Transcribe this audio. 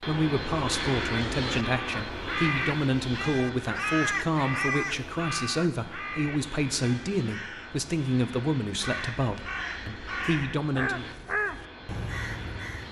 When we were past thought or intelligent action, he, dominant and cool, with that forced calm for which, a crisis over, he always paid so dearly, was thinking of the woman who slept above. He, dominant and...